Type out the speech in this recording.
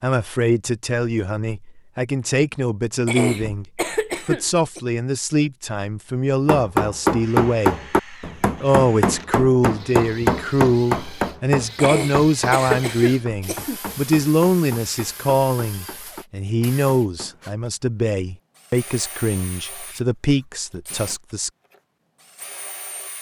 I'm afraid to tell you, honey, I can take no bitter leaving. But softly in the sleep time from your love I'll steal away. Oh, it's cruel, dearie, cruel, and his God knows how I'm grieving. But his loneliness is calling, and he knows I must obey. Bakers cringe to the peaks that tusk the sky.